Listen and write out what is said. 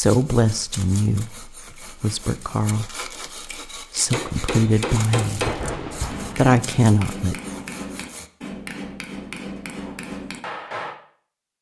So blessed in you, whispered Carl, so completed by you, that I cannot let you.